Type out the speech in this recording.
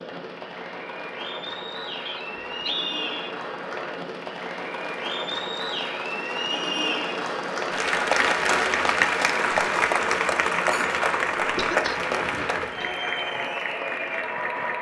(no speech)